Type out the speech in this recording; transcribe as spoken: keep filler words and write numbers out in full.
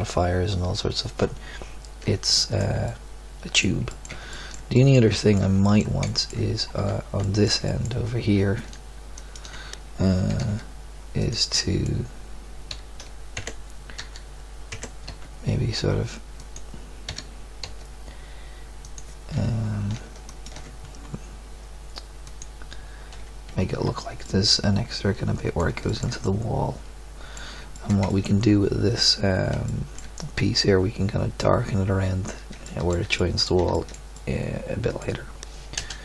fires and all sorts of, but it's uh, a tube. The only other thing I might want is uh, on this end over here uh, is to maybe sort of um, make it look like there's an extra kind of bit where it goes into the wall. And what we can do with this um, piece here, we can kind of darken it around uh, where it joins the wall uh, a bit later.